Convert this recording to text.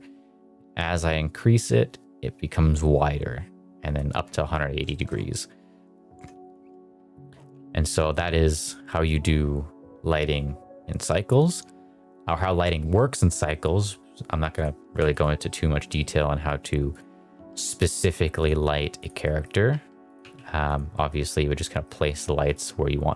As I increase it, it becomes wider, and then up to 180 degrees. And so that is how you do lighting in cycles, or how lighting works in cycles. I'm not going to really go into too much detail on how to specifically light a character. Obviously, you would just kind of place the lights where you want